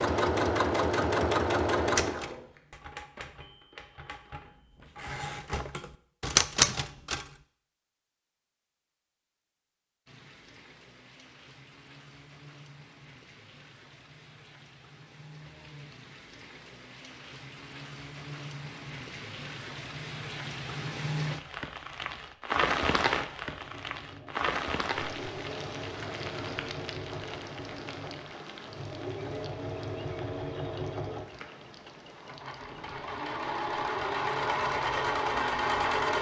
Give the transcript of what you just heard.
(no speech)